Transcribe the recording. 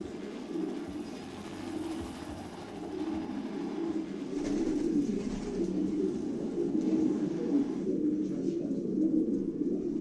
(no speech)